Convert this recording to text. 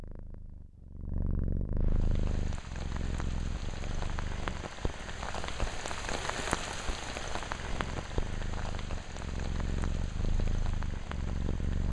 (no speech)